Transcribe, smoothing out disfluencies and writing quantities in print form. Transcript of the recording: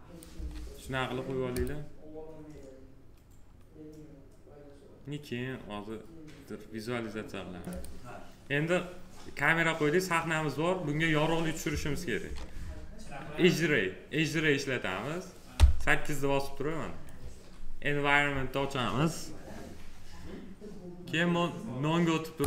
Shuna qilib qo'yib olinglar. Keyin hozir vizualizatsiya qilamiz. Endi kamera qo'ydik, sahnamiz bor. Bunga yorug'lik tushirishimiz kerak. Ejray ishlatamiz. 8 ni bosib turaman. Environment ochamiz. Keyin nonga o'tib